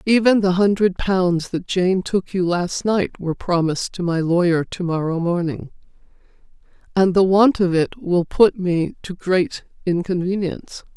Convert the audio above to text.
Even the £100 that Jane took you last night were promised to my lawyer tomorrow morning, and the want of it will put me to great inconvenience.